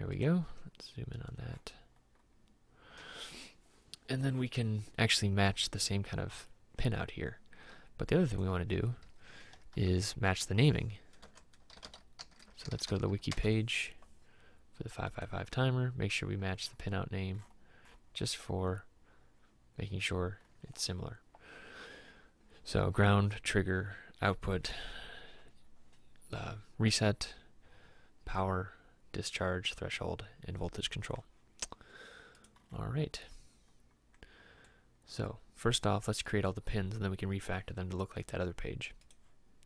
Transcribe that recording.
There we go. Let's zoom in on that. And then we can actually match the same kind of pinout here. But the other thing we want to do is match the naming. So let's go to the wiki page for the 555 timer. Make sure we match the pinout name just for making sure it's similar. So ground, trigger, output, reset, power, discharge, threshold, and voltage control. All right. So first off, let's create all the pins, and then we can refactor them to look like that other page.